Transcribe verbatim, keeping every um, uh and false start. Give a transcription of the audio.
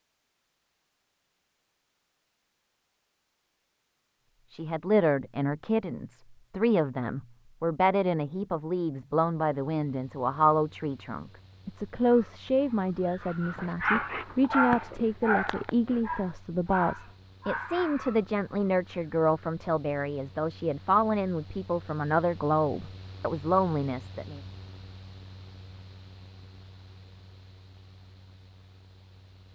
She had littered, and her kittens, three of them, were bedded in a heap of leaves blown by the wind into a hollow tree trunk. "It's a close shave, my dear," said Miss Mattie, reaching out to take the letter eagerly thrust to the bars. It seemed to the gently nurtured girl from Tilbury as though she had fallen in with people from another globe. It was loneliness that made